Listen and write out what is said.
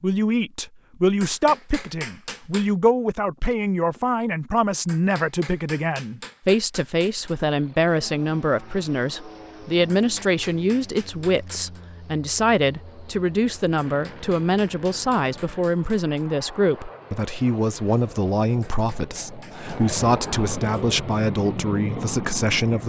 Will you eat? Will you stop picketing? Will you go without paying your fine and promise never to picket again? Face to face with an embarrassing number of prisoners, the administration used its wits and decided to reduce the number to a manageable size before imprisoning this group. That he was one of the lying prophets who sought to establish by adultery the succession of